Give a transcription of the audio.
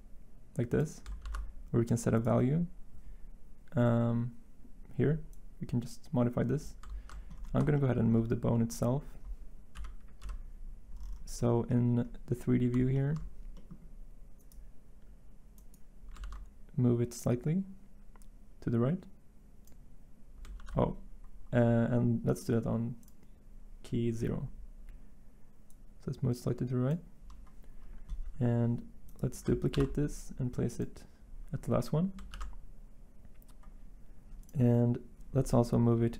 like this, or we can set a value. Here, we can just modify this. I'm going to go ahead and move the bone itself. So in the 3D view here, move it slightly to the right. Oh, and let's do it on key 0. So let's move it slightly to the right. And let's duplicate this and place it at the last one. And let's also move it